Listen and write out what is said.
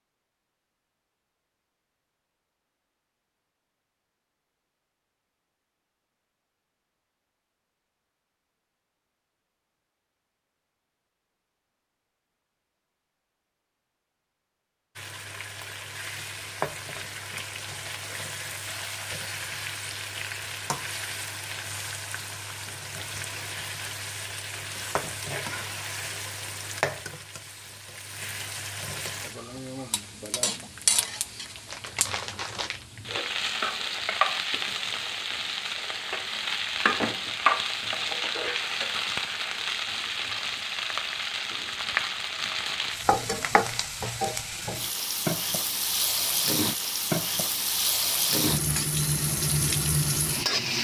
(no speech)